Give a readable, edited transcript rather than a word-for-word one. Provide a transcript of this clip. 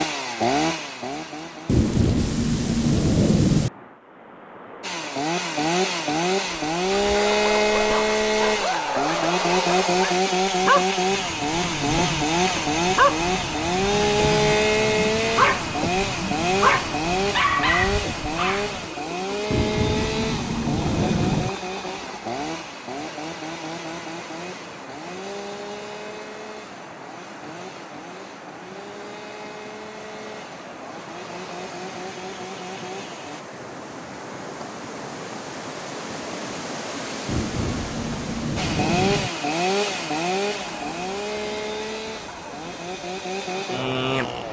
(no speech)